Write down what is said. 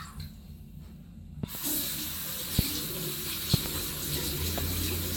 (no speech)